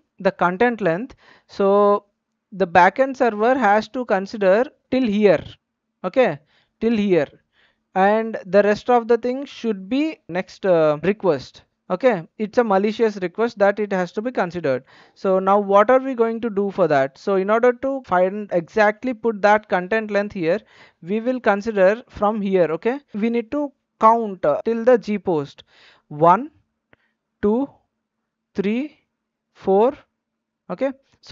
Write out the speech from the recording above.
the content length. So the backend server has to consider till here, okay, till here, and the rest of the thing should be next request. Okay, it's a malicious request that it has to be considered. So now what are we going to do for that? So in order to find exactly put that content length here, we will consider from here. Okay, we need to count till the G post 1, 2, 3, 4. Okay,